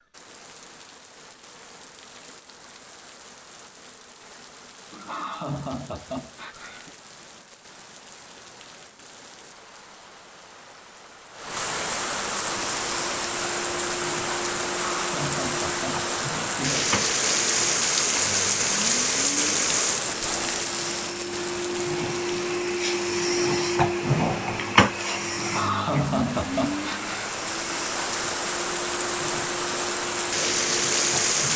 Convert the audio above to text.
(no speech)